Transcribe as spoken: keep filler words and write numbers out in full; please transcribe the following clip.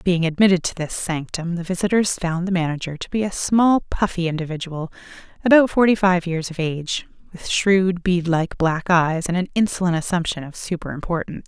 Being admitted to this sanctum, the visitors found the manager to be a small, puffy individual, about forty-five years of age, with shrewd, bead-like black eyes and an insolent assumption of superimportance.